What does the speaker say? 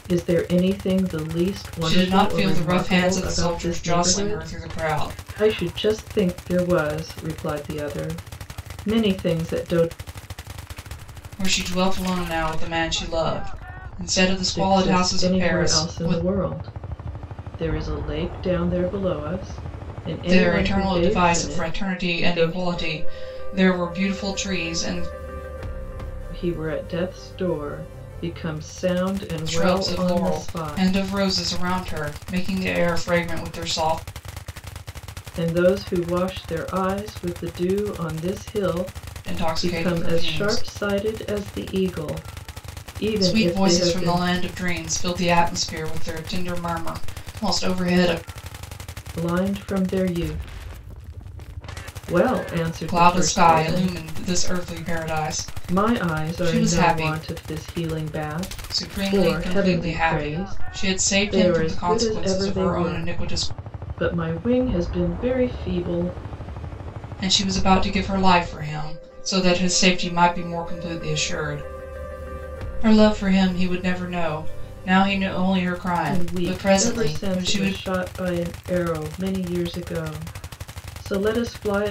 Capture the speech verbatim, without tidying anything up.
Is there anything the least wonderful? She did not feel the rough hands of the soldiers jostling her through the crowd. I should just think there was, replied the other. Many things that don't... Where she dwelt alone now with the man she loved, instead of the squalid houses of Paris. Else in the world. There is a lake down there below us. And their eternal device of fraternity and equality. There were beautiful trees and... He were at death's door, become sound and shrubs well of laurel and of roses around her, making the air fragrant with their soft. And those who wash their eyes with the dew on this hill become as sharp-sighted as the eagle. Even Sweet if voices from been... the land of dreams filled the atmosphere with their tender murmur, whilst overhead a blind from their youth. Well, answered cloudless sky illumined this earthly paradise. My eyes are in no want of this healing bath. Supremely and completely happy. Praise. She had saved him from the consequences of her own iniquitous. But my wing has been very feeble. And she was about to give her life for him, so that his safety might be more completely assured. Her love for him he would never know. Now he knew only her crying. But presently, when she was shot by an arrow many years ago. So let us fly